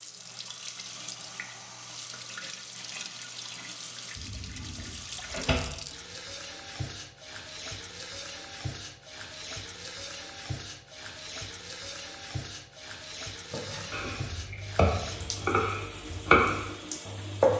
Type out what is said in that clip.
(no speech)